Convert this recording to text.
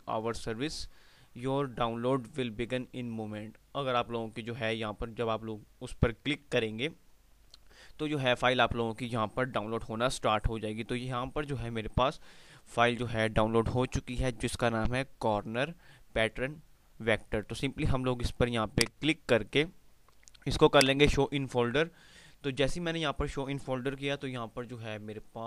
Hour service your download will begin in moment. अगर आप लोगों की जो है यहाँ पर जब आप लोग उस पर क्लिक करेंगे तो जो है फ़ाइल आप लोगों की यहाँ पर डाउनलोड होना स्टार्ट हो जाएगी। तो यहाँ पर जो है मेरे पास फ़ाइल जो है डाउनलोड हो चुकी है जिसका नाम है कॉर्नर पैटर्न वेक्टर। तो सिंपली हम लोग इस पर यहाँ पे क्लिक करके इसको कर लेंगे शो इन फोल्डर। तो जैसे ही मैंने यहाँ पर शो इन फोल्डर किया तो यहाँ पर जो है मेरे पास